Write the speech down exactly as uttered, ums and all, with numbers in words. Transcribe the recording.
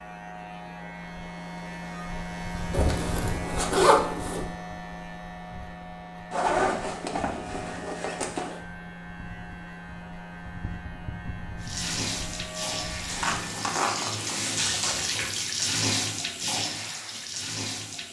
(no speech)